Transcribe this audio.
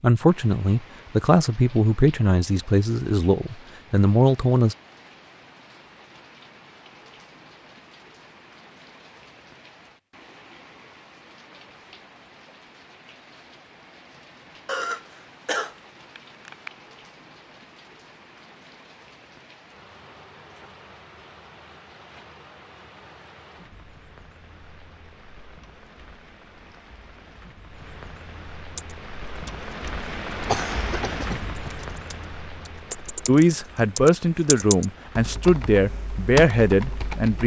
Unfortunately, the class of people who patronize these places is low, and the moral tone of Louise had burst into the room and stood there, bareheaded and